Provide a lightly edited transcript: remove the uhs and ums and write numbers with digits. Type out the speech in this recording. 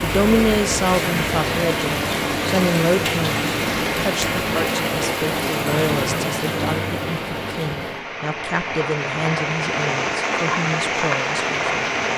The dominie salvum fac regem, sending Roadkill touched the hearts of his faithful loyalists as they thought of the infant king, now captive in the hands of his enemies, for whom his quarrel was fulfilled.